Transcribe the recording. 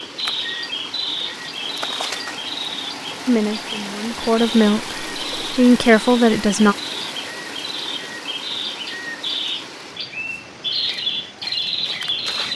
Minutes in 1 quart of milk, being careful that it does not.